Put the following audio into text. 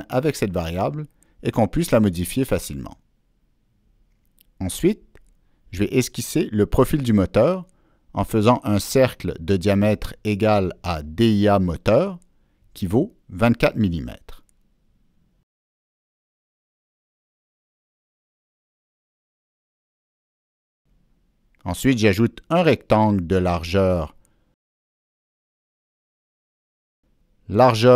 avec cette variable et qu'on puisse la modifier facilement. Ensuite, je vais esquisser le profil du moteur en faisant un cercle de diamètre égal à DIA moteur qui vaut 24 mm. Ensuite, j'ajoute un rectangle de largeur